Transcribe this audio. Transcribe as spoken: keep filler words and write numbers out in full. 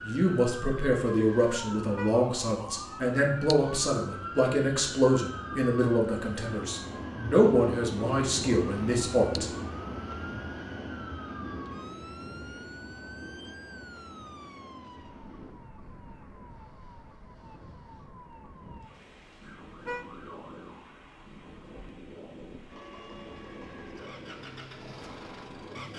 You must prepare for the eruption with a long silence, and then blow up suddenly, like an explosion, in the middle of the contenders. No one has my skill in this art.